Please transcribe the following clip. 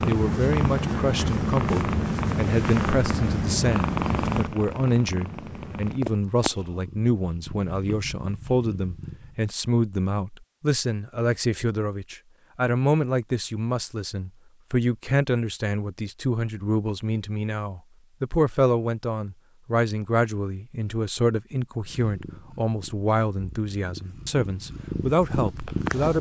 They were very much crushed and crumpled, and had been pressed into the sand, but were uninjured, and even rustled like new ones when Alyosha unfolded them and smoothed them out. "Listen, Alexey Fyodorovitch. At a moment like this you must listen, for you can't understand what these 200 roubles mean to me now," the poor fellow went on, rising gradually into a sort of incoherent, almost wild enthusiasm. "Servants, without help, without